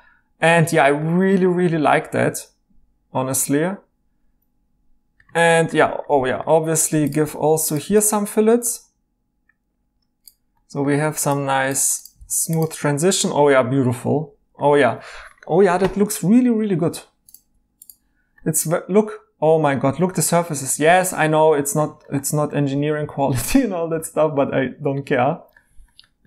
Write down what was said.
And yeah, I really, really like that, honestly. And yeah, oh yeah, obviously give also here some fillets. So we have some nice smooth transition. Oh yeah, beautiful. Oh yeah. Oh yeah, that looks really, really good. Look, oh my god, look the surfaces. Yes, I know it's not engineering quality and all that stuff, but I don't care.